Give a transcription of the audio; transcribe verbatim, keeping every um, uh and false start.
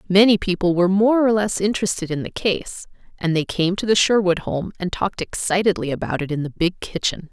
Many people were more or less interested in the case, and they came to the Sherwood home and talked excitedly about it in the big kitchen.